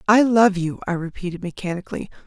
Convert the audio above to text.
I love you, I repeated mechanically,